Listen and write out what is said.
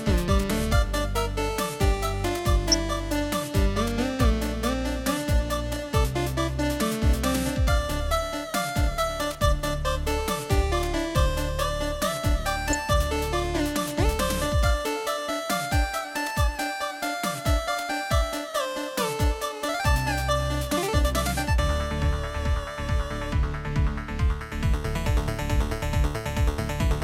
(no speech)